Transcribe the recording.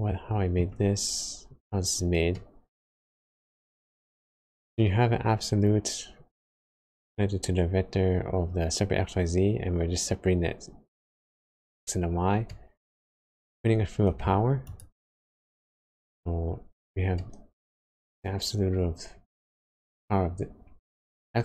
how I made this, how this is made. You have an absolute connected to the vector of the separate xyz, and we're just separating that x and the y, putting it through a power. So we have the absolute of power of the